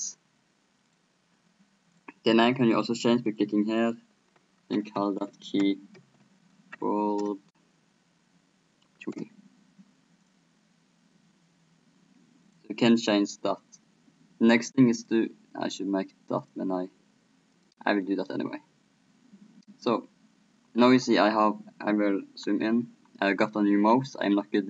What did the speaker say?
Den här kan jag också känns-klicka här. Den kallar keyboard tool. So you can change that. The next thing is I should make that, and I will do that anyway. So now you see I will zoom in. I got a new mouse. I'm not good